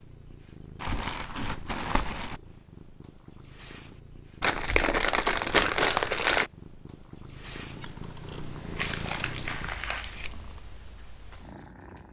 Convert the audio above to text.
(no speech)